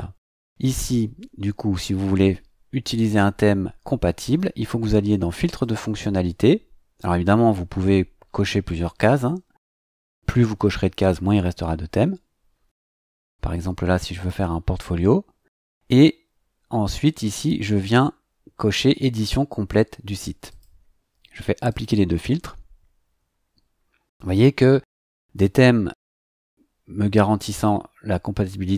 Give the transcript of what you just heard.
Ici, du coup, si vous voulez utiliser un thème compatible, il faut que vous alliez dans Filtre de fonctionnalité. Alors évidemment, vous pouvez cocher plusieurs cases. Plus vous cocherez de cases, moins il restera de thèmes. Par exemple là, si je veux faire un portfolio. Et ensuite, ici, je viens cocher édition complète du site. Je fais appliquer les deux filtres. Vous voyez que des thèmes me garantissant la compatibilité